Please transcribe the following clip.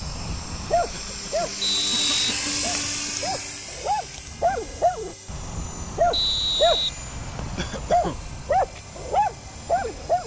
(no speech)